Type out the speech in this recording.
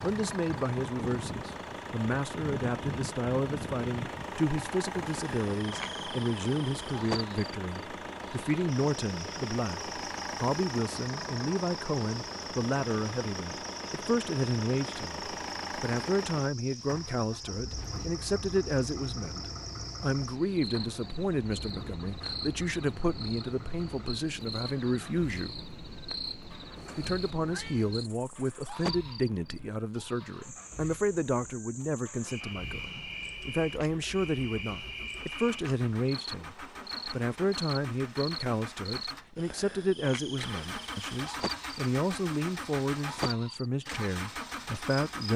Undismayed by his reverses, the master adapted the style of his fighting to his physical disabilities and resumed his career of victory, defeating Norton, the black, Bobby Wilson, and Levi Cohen, the latter a heavyweight. At first it had enraged him, but after a time he had grown callous to it and accepted it as it was meant. "I'm grieved and disappointed, Mr. Montgomery, that you should have put me into the painful position of having to refuse you." He turned upon his heel and walked with offended dignity out of the surgery. "I'm afraid the doctor would never consent to my going. In fact, I am sure that he would not." At first it had enraged him, but after a time he had grown callous to it and accepted it as it was meant, and he also leaned forward in silence from his chair, a fat,